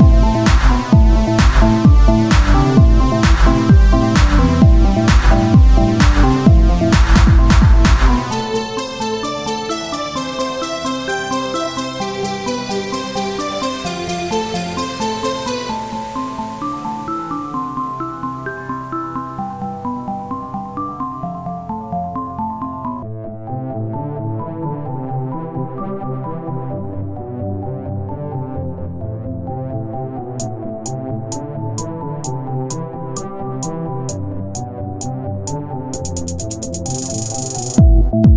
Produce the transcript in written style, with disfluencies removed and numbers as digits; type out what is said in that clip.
(no speech)